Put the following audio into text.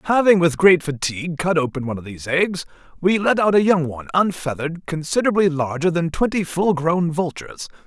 Having with great fatigue cut open one of these eggs, we let out a young one, unfeathered, considerably larger than 20 full-grown vultures,